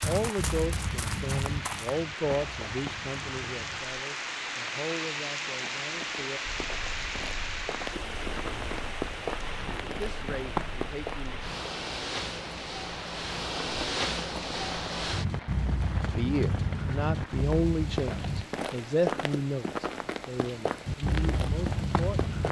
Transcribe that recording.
all the ghosts and phantoms, old thoughts of these companies that travel the whole of that gigantic field. At this rate, we're taking a year, not the only chance, because if we know it, they will be the most important.